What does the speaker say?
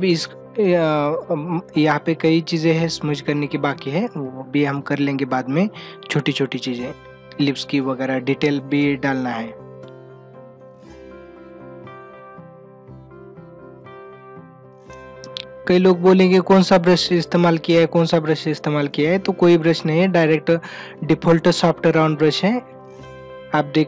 यहाँ पे कई चीज़ें हैं स्मूज करने की बाकी है, वो भी हम कर लेंगे बाद में। छोटी छोटी चीज़ें लिप्स की वगैरह डिटेल भी डालना है। कई लोग बोलेंगे कौन सा ब्रश इस्तेमाल किया है, कौन सा ब्रश इस्तेमाल किया है, तो कोई ब्रश नहीं है, direct default soft round brush है। आप देख